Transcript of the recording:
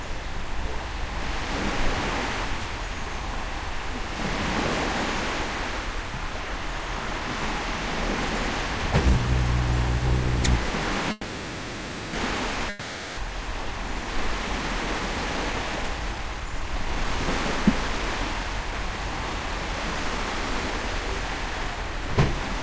(no speech)